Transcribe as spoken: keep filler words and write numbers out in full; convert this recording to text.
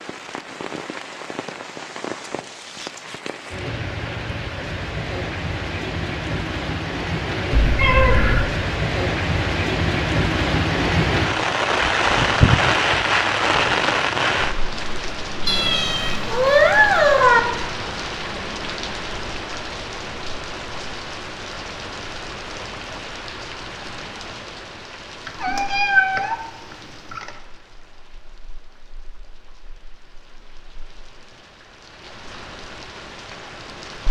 (no speech)